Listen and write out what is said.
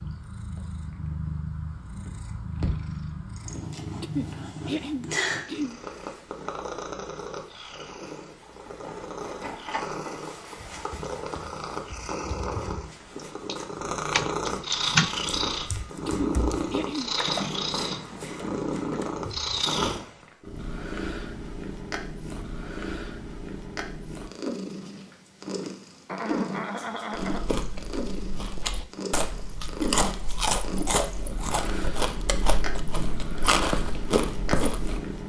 (no speech)